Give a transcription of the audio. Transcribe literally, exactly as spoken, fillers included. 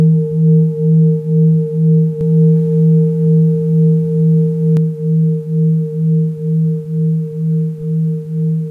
(no speech)